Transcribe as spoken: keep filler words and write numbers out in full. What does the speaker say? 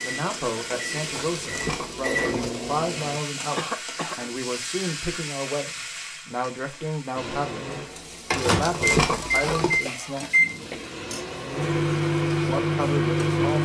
The Napo at Santa Rosa runs only five miles an hour, and we were soon picking our way, now drifting, now paddling, through the Napo islands and snags. One covered with a small